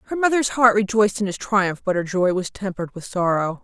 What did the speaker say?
Her mother's heart rejoiced in his triumph, but her joy was tempered with sorrow.